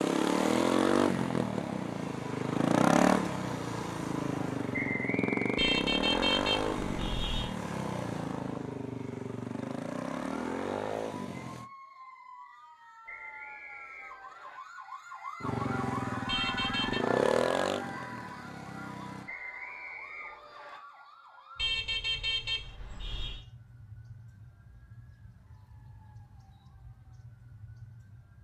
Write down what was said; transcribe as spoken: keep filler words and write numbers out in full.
(no speech)